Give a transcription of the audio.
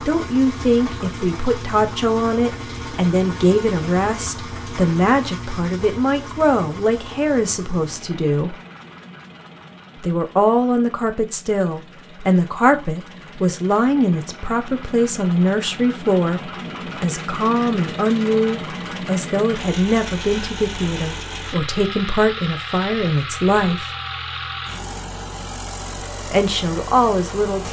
Don't you think if we put Tacho on it and then gave it a rest, the magic part of it might grow like hair is supposed to do? They were all on the carpet still, and the carpet was lying in its proper place on the nursery floor, as calm and unmoved as though it had never been to the theater or taken part in a fire in its life, and showed all his little